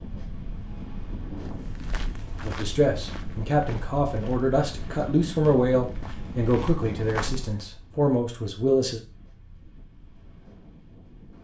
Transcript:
With distress, and Captain Coffin ordered us to cut loose from our whale and go quickly to their assistance. Foremost was Willis's